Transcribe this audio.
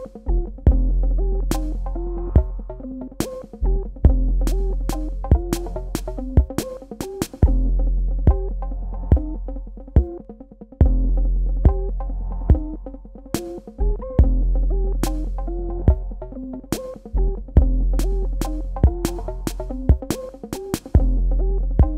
(no speech)